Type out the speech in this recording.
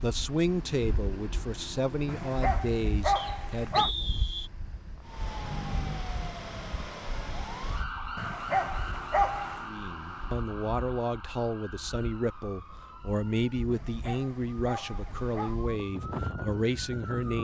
The swing table, which for 70-odd days had been... on the waterlogged hull with a sunny ripple, or maybe with the angry rush of a curling wave, erasing her name